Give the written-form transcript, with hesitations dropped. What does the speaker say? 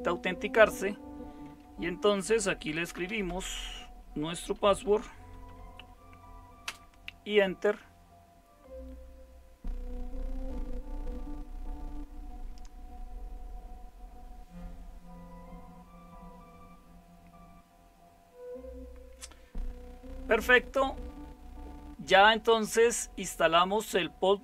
autenticarse, y entonces aquí le escribimos nuestro password y enter. Perfecto. Ya entonces instalamos el pod